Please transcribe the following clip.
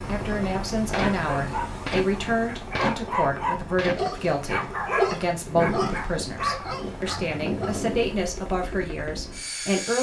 After an absence of an hour, they returned into court with a verdict of guilty against both of the prisoners. Understanding a sedateness above her years and early